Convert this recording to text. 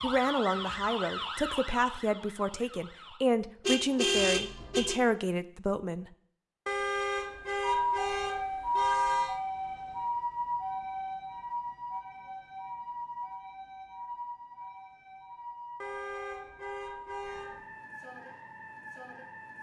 He ran along the high road, took the path he had before taken, and, reaching the ferry, interrogated the boatman.